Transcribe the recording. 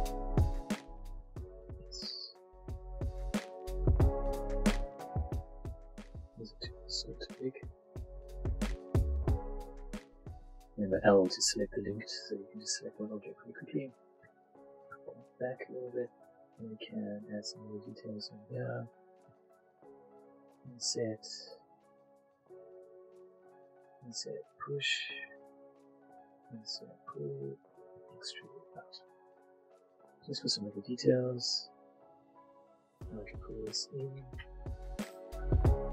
So to big. Remember L to select the link, so you can just select one object really quickly. Back a little bit, and we can add some more details on here. Insert push, insert pull, extrude out. Just for some little details, I'll pull this in.